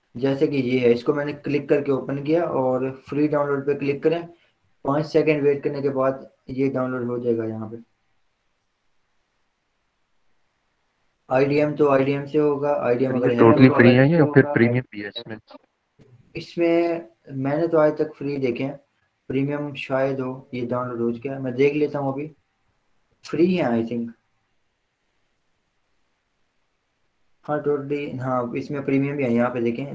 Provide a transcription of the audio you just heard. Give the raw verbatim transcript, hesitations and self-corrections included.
जैसे कि ये है, इसको मैंने क्लिक करके ओपन किया और फ्री डाउनलोड पे क्लिक करें। पाँच सेकंड वेट करने के बाद ये डाउनलोड हो जाएगा। यहाँ पे आईडीएम तो आईडीएम से होगा। आईडीएम अगर टोटली फ्री है या फिर प्रीमियम भी है इसमें? इसमें मैंने तो आज तक फ्री देखे हैं, प्रीमियम शायद हो। ये डाउनलोड हो चुका है, मैं देख लेता हूँ। अभी फ्री है आई थिंक। हाँ टोटली, हाँ इसमें प्रीमियम भी है। यहाँ पे देखें